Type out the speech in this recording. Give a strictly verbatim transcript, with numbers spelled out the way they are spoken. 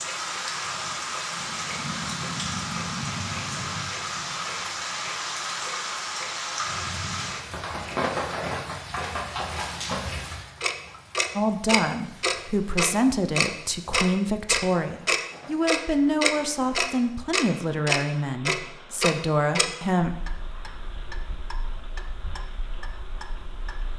All done, who presented it to Queen Victoria. You would have been no worse off than plenty of literary men, said Dora. Hem.